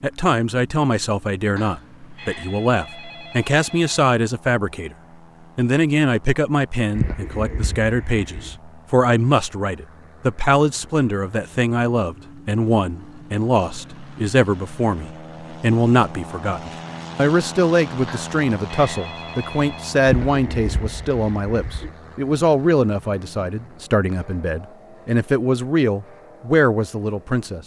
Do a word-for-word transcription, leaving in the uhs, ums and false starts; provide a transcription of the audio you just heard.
At times I tell myself I dare not, that he will laugh, and cast me aside as a fabricator. And then again I pick up my pen and collect the scattered pages, for I must write it. The pallid splendor of that thing I loved, and won, and lost, is ever before me, and will not be forgotten. My wrist still ached with the strain of a tussle. The quaint, sad wine taste was still on my lips. It was all real enough, I decided, starting up in bed. And if it was real, where was the little princess?